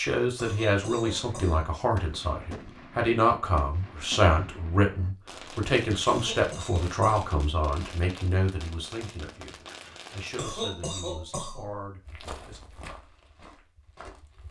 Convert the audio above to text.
shows that he has really something like a heart inside him. Had he not come, or sent, or written, or taken some step before the trial comes on to make you know that he was thinking of you, I should have said that he was as hard as